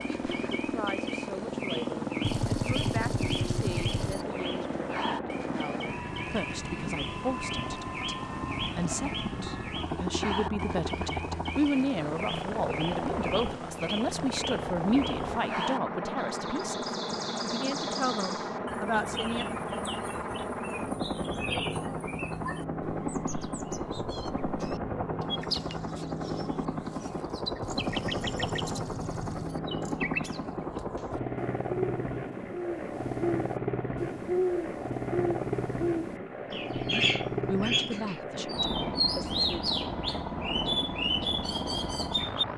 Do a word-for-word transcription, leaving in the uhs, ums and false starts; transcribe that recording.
The prize of so much labor, and threw it back into the sea, and then began to drink. First, because I forced her to do it, and second, because she would be the better protected. We were near a rough wall when it appeared to both of us that unless we stood for immediate fight, the dog would tear us to pieces. We began to tell them about Senia. We went to the back of the shelter.